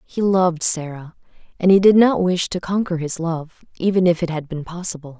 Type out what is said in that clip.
He loved Sarah, and he did not wish to conquer his love, even if it had been possible.